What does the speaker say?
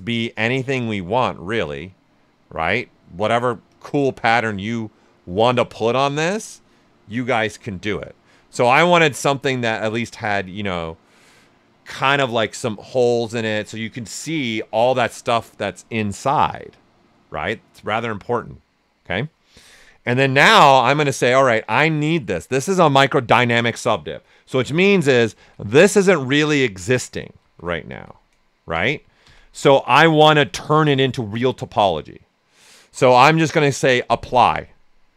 be anything we want, really, right? Whatever cool pattern you want to put on this, you guys can do it. So I wanted something that at least had, you know, kind of like some holes in it so you can see all that stuff that's inside, right? It's rather important, okay? And then now I'm going to say, all right, I need this. This is a microdynamic subdiv. So which means is this isn't really existing right now, right? So I want to turn it into real topology. So I'm just going to say apply.